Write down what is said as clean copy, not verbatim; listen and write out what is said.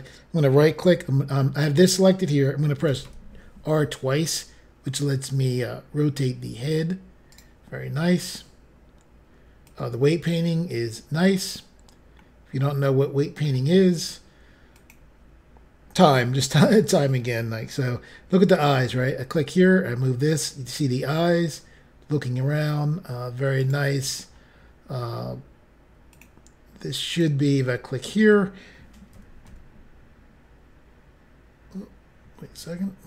I'm going to right click. I have this selected here. I'm going to press R twice, which lets me rotate the head. Very nice. The weight painting is nice. If you don't know what weight painting is, time again. Like, so look at the eyes, right? I click here, I move this, you see the eyes looking around. Very nice. This should be, if I click here, wait a second,